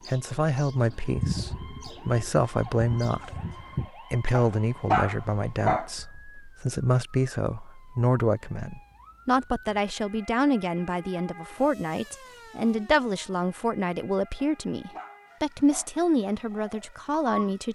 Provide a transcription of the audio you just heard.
Hence if I held my peace, myself I blame not, impelled in equal measure by my doubts, since it must be so, nor do I commend. Not but that I shall be down again by the end of a fortnight, and a devilish long fortnight it will appear to me. Begged Miss Tilney and her brother to call on me to